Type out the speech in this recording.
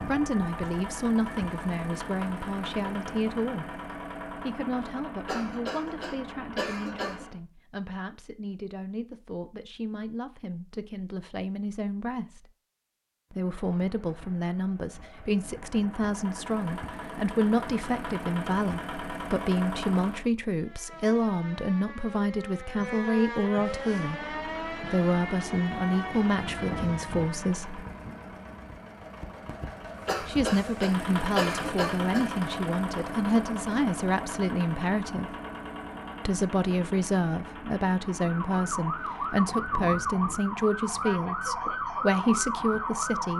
Brandon, I believe, saw nothing of Mary's growing partiality at all. He could not help but find her wonderfully attractive and interesting, and perhaps it needed only the thought that she might love him to kindle a flame in his own breast. They were formidable from their numbers, being 16,000 strong, and were not defective in valour, but being tumultuary troops, ill-armed and not provided with cavalry or artillery. They were but an unequal match for the king's forces. She has never been compelled to forego anything she wanted, and her desires are absolutely imperative. It is a body of reserve about his own person, and took post in St. George's Fields, where he secured the city